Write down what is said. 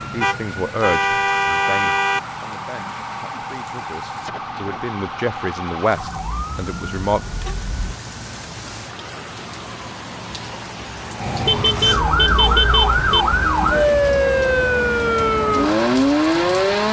These things were urged in vain. On the bench sat 3 brothers who had been with Jeffreys in the West, and it was remarked.